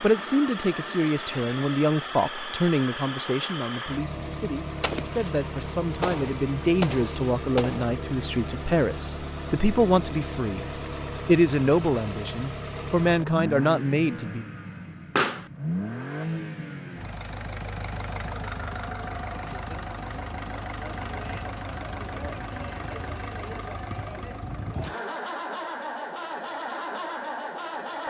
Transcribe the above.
But it seemed to take a serious turn when the young fop, turning the conversation on the police of the city, said that for some time it had been dangerous to walk alone at night through the streets of Paris. The people want to be free. It is a noble ambition, for mankind are not made to be.